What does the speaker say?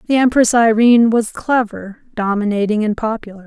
The Empress Irene was clever, dominating, and popular.